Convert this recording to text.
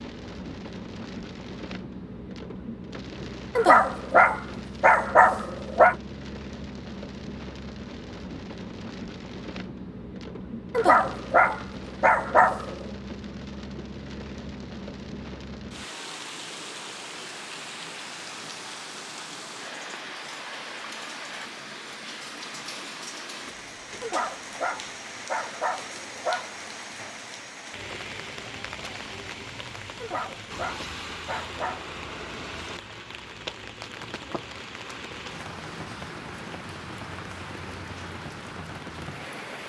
(no speech)